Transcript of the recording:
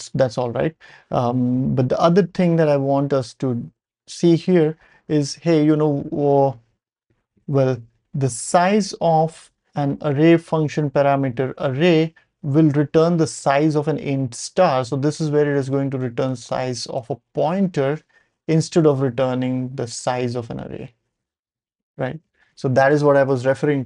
that's all right. But the other thing that I want us to see here is, hey, well, the size of an array function parameter array will return the size of an int star. So this is where it is going to return size of a pointer instead of returning the size of an array, right? So that is what I was referring to.